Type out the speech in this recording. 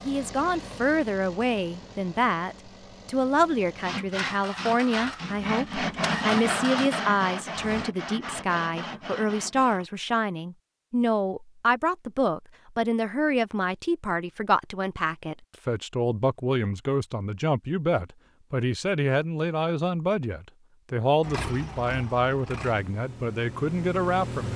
He has gone further away than that, to a lovelier country than California, I hope. And Miss Celia's eyes turned to the deep sky where early stars were shining. No, I brought the book, but in the hurry of my tea party forgot to unpack it. Fetched old Buck Williams' ghost on the jump, you bet. But he said he hadn't laid eyes on Bud yet. They hauled the sweet by and by with a dragnet, but they couldn't get a rap from him.